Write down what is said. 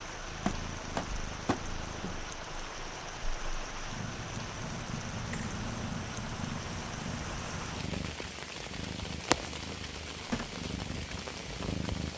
(no speech)